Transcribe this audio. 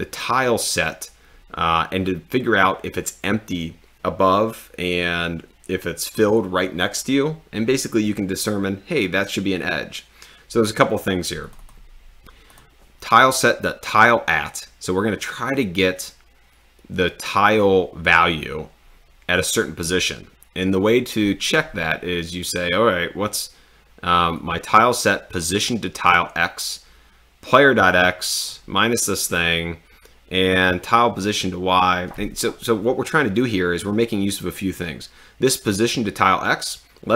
the tile set and to figure out if it's empty above and if it's filled right next to you. And basically you can determine, hey, that should be an edge. So there's a couple things here. Tile set that tile at. So we're going to try to get the tile value at a certain position. And the way to check that is you say, all right, what's my tile set position to tile X, player.x minus this thing, and tile position to Y. And so what we're trying to do here is we're making use of a few things. This position to tile X,